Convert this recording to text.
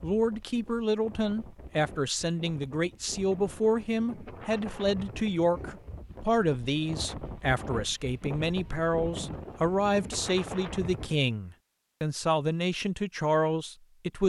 Lord Keeper Littleton, after sending the Great Seal before him, had fled to York. Part of these, after escaping many perils, arrived safely to the king. And saw the nation to Charles, it was